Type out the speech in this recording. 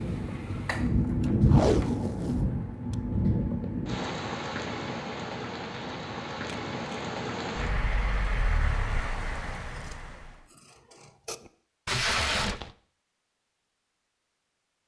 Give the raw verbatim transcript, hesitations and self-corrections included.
(no speech)